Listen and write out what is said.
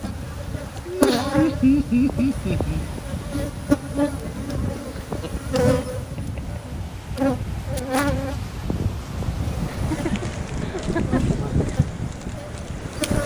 (no speech)